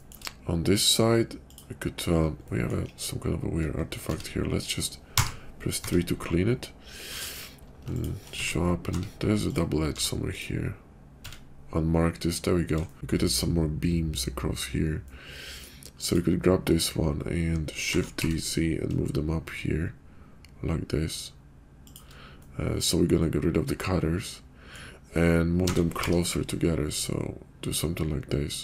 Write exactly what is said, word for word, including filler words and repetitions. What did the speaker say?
On this side, we could, uh, we have a, some kind of a weird artifact here. Let's just press three to clean it. And sharpen. There's a double edge somewhere here. Unmark this. There we go. We could add some more beams across here. So we could grab this one and shift T Z and move them up here like this. Uh, so we're gonna get rid of the cutters and move them closer together. So do something like this.